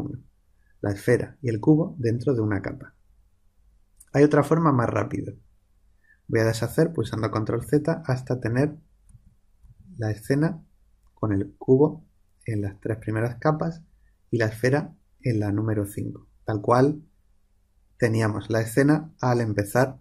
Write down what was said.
la esfera y el cubo dentro de una capa. Hay otra forma más rápida. Voy a deshacer pulsando Control Z hasta tener la escena con el cubo en las 3 primeras capas y la esfera en la número 5, tal cual teníamos la escena al empezar